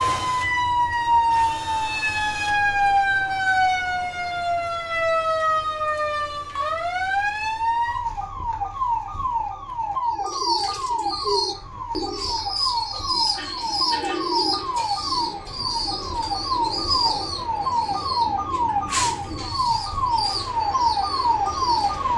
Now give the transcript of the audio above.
(no speech)